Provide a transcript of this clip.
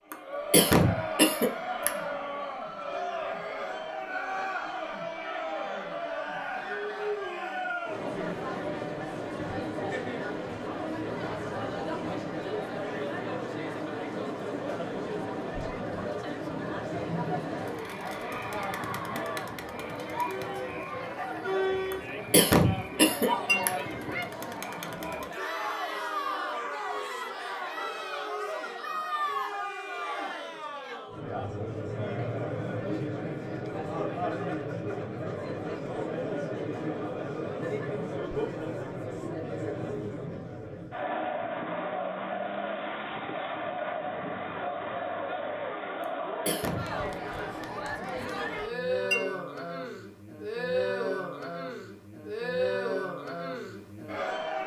(no speech)